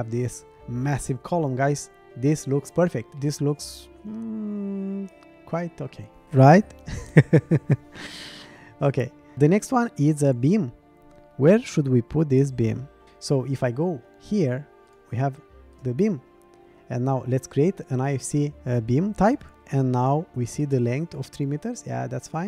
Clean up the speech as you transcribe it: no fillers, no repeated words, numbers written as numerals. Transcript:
This massive column, guys. This looks perfect. This looks quite okay, right? Okay, the next one is a beam. Where should we put this beam? So if I go here, we have the beam. And now let's create an IFC beam type. And now we see the length of 3 meters. Yeah, that's fine.